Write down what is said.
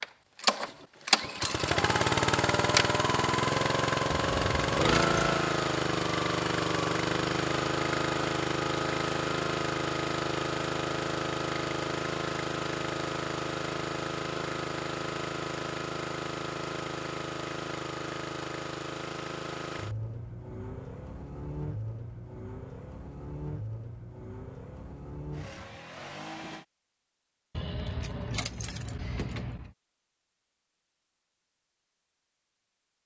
(no speech)